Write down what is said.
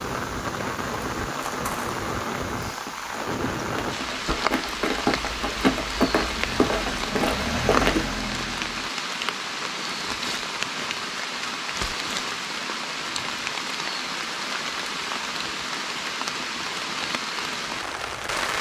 (no speech)